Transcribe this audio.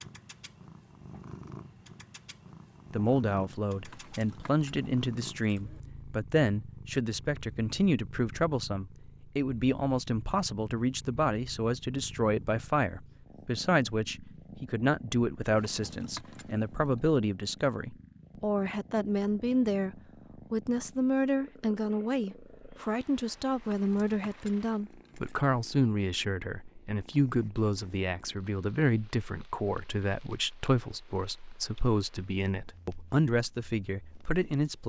The Moldau flowed, and plunged it into the stream, but then, should the spectre continue to prove troublesome, it would be almost impossible to reach the body so as to destroy it by fire, besides which, he could not do it without assistance, and the probability of discovery. Or had that man been there, witnessed the murder, and gone away, frightened to stop where the murder had been done? But Carl soon reassured her, and a few good blows of the axe revealed a very different core to that which Teufelsbürst supposed to be in it. Undressed the figure, put it in its place,